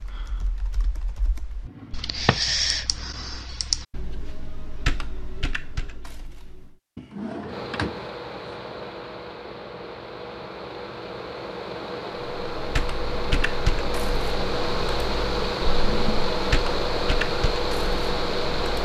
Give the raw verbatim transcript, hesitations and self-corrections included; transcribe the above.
(no speech)